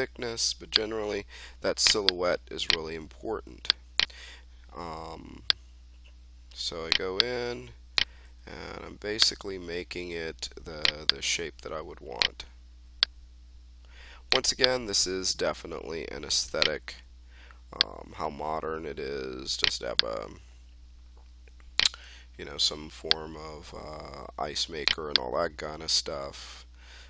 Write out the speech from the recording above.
thickness, but generally that silhouette is really important. So I go in and I'm basically making it the shape that I would want. Once again, this is definitely an aesthetic. How modern it is, just have a some form of ice maker and all that kind of stuff.